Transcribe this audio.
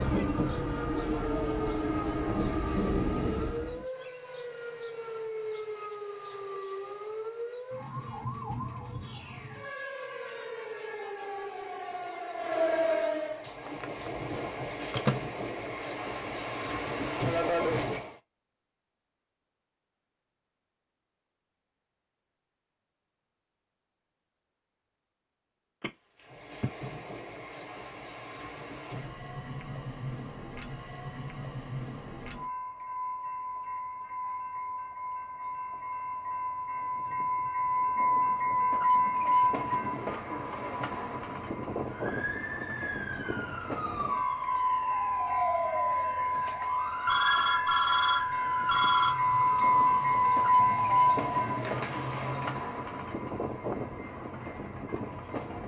Buenas tardes.